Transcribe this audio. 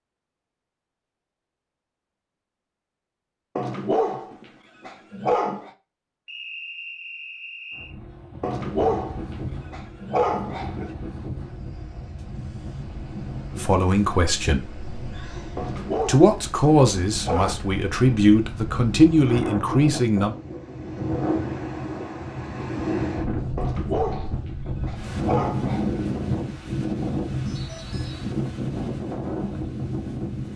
Following question. To what causes must we attribute the continually increasing number?